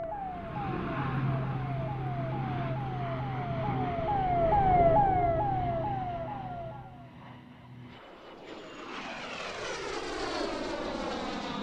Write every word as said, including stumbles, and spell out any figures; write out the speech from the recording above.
(no speech)